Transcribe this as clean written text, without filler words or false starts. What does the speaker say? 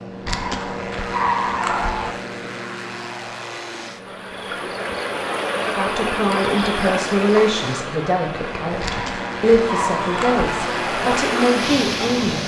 How to pry interpersonal relations of a delicate character live for several days, but it may be only